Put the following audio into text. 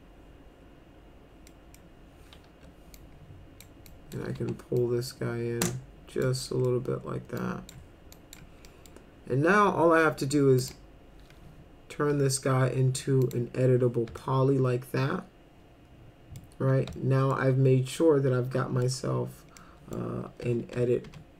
And I can pull this guy in just a little bit like that. And now all I have to do is turn this guy into an editable poly like that. Right, now I've made sure that I've got myself an edit